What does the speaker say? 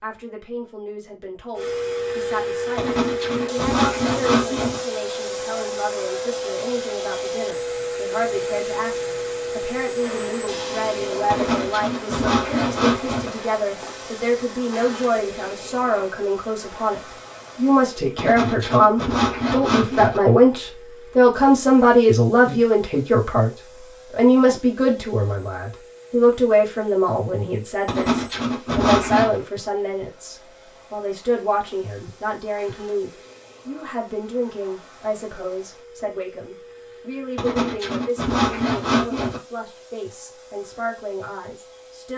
After the painful news had been told, he sat in silence. He had not the nerve or inclination to tell his mother and sister anything about the dinner. They hardly cared to ask him. Apparently the needle thread in the web of their life was so curiously twisted together that there could be no joy without a sorrow coming close upon it. "You must take care of her, Tom. Don't you fret, my wench. There'll come somebody as'll love you and take your part. And you must be good to her, my lad." He looked away from them all when he had said this, and then silent for some minutes, while they stood watching him, not daring to move. "You have been drinking, I suppose," said Wakem, really believing that this was only a gentleman's flushed face and sparkling eyes. Still